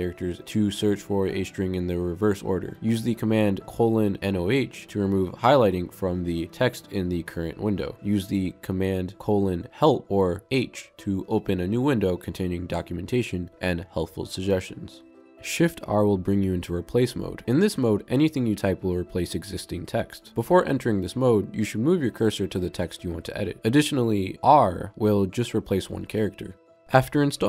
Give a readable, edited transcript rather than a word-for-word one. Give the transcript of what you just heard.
characters to search for a string in the reverse order. Use the command :NOH to remove highlighting from the text in the current window. Use the command :help or H to open a new window containing documentation and helpful suggestions. Shift-R will bring you into replace mode. In this mode, anything you type will replace existing text. Before entering this mode, you should move your cursor to the text you want to edit. Additionally, R will just replace one character. After installing